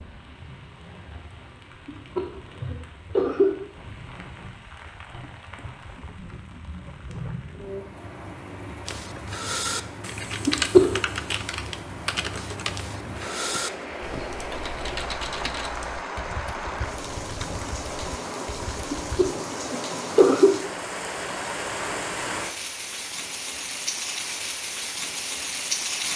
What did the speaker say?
(no speech)